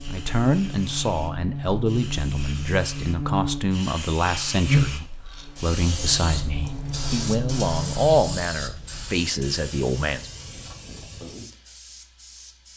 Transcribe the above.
I turned and saw an elderly gentleman dressed in the costume of the last century floating beside me. He went along all manner of faces at the old man's.